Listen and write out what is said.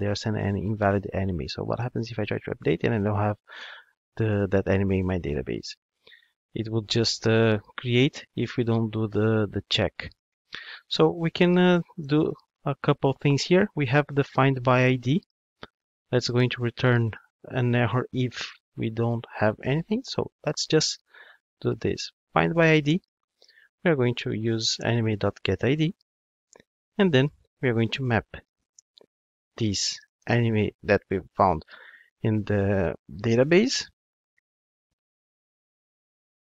they are sent an invalid enemy. So what happens if I try to update and I don't have that enemy in my database? It will just create if we don't do the check. So we can do a couple things here. We have the find by ID. That's going to return an error if we don't have anything. So let's just do this. Find by ID. We are going to use enemy.getID, and then we are going to map this enemy that we found in the database